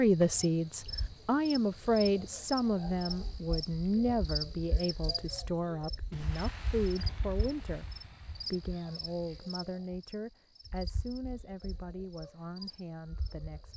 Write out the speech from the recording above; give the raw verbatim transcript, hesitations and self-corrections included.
bury the seeds, I am afraid some of them would never be able to store up enough food for winter," began Old Mother Nature as soon as everybody was on hand the next